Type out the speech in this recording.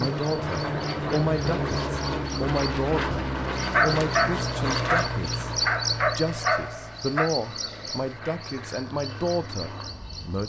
my daughter, O my ducats, O my daughter, O my Christian ducats, justice, the law, my ducats and my daughter.